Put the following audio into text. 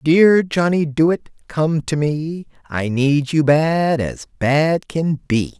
Dear Johnny Do It, come to me. I need you bad as bad can be.